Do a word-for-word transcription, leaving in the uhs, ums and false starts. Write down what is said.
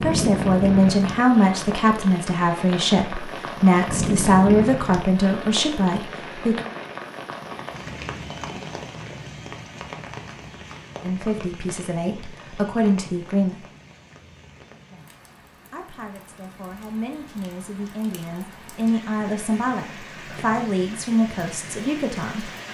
First, therefore, they mention how much the captain is to have for his ship. Next, the salary of the carpenter or shipwright, who and fifty pieces of eight, according to the agreement. Our pirates, therefore, had many canoes of the Indians in the Isle of Sambala, five leagues from the coasts of Yucatan.